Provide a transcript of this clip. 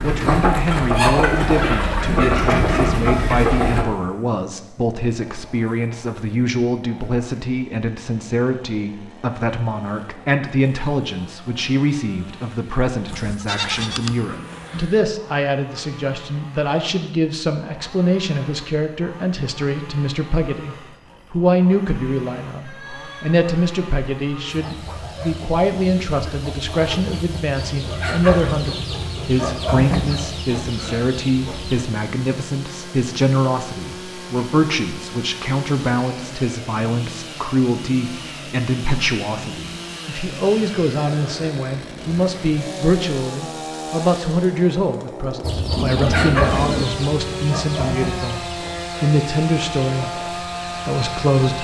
What rendered Henry more indifferent to the advances made by the Emperor was both his experience of the usual duplicity and insincerity of that monarch, and the intelligence which he received of the present transactions in Europe. To this I added the suggestion that I should give some explanation of his character and history to Mr. Peggotty, who I knew could be relied on, and that to Mr. Peggotty should be quietly entrusted the discretion of advancing another 100. His frankness, his sincerity, his magnificence, his generosity were virtues which counterbalanced his violence, cruelty, and impetuosity. If he always goes on in the same way, he must be virtually about 200 years old at present. My resting thought was most innocent and beautiful in the tender story that was closed